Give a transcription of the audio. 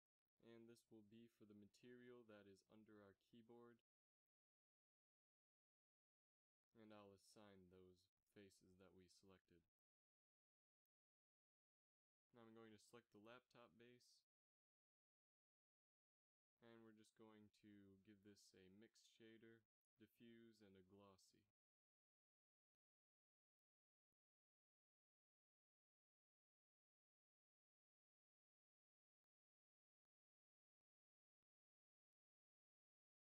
and this will be for the material that is under our keyboard, and I'll assign those faces that we selected. Now I'm going to select the laptop base, and we're just going to give this a mix shader, diffuse, and a glossy.